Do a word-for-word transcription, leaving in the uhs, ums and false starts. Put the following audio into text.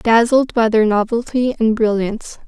dazzled by their novelty and brilliance.